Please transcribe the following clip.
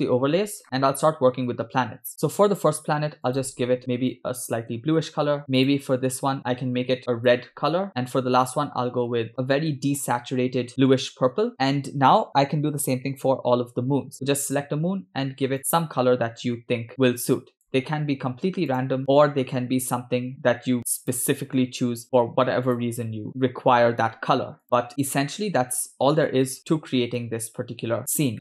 the overlays and I'll start working with the planets. So for the first planet, I'll just give it maybe a slightly bluish color. Maybe for this one, I can make it a red color. And for the last one, I'll go with a very desaturated bluish purple. And now I can do the same thing for all of the moons. So just select a moon and give it some color that you think will suit. They can be completely random, or they can be something that you specifically choose for whatever reason you require that color. But essentially, that's all there is to creating this particular scene.